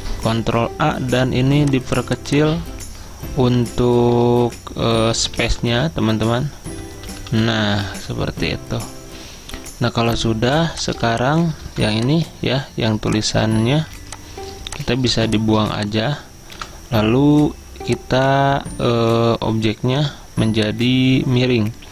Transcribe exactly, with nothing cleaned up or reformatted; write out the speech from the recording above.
Ctrl A dan ini diperkecil untuk uh, space-nya teman-teman. Nah seperti itu. Nah kalau sudah, sekarang yang ini ya, yang tulisannya kita bisa dibuang aja, lalu kita uh, objeknya menjadi miring.